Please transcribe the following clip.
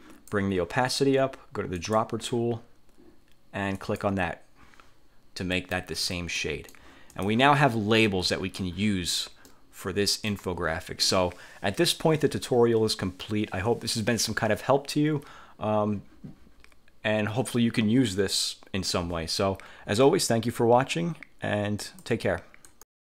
Bring the opacity up, go to the dropper tool, and click on that to make that the same shade. And we now have labels that we can use for this infographic. So at this point, the tutorial is complete. I hope this has been some kind of help to you, and hopefully you can use this in some way. So as always, thank you for watching, and take care.